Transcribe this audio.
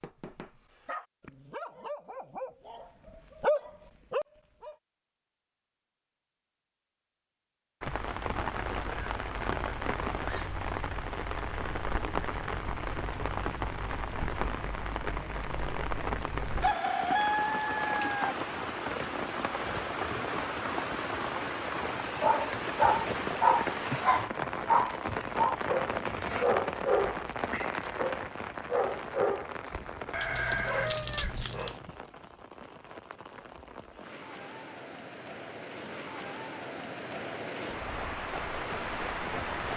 (no speech)